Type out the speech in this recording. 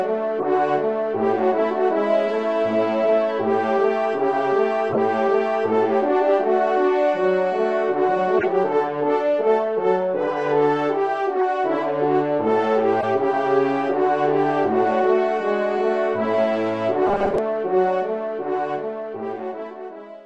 (no speech)